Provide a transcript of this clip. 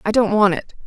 I don't want it.